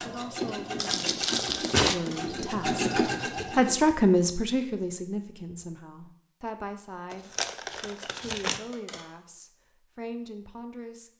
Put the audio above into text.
but also your task, had struck him as particularly significant somehow. Side by side, those two oleographs, framed in ponderous